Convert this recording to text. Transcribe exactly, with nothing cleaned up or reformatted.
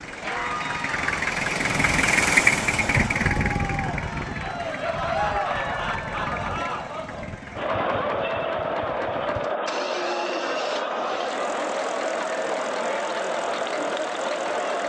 (no speech)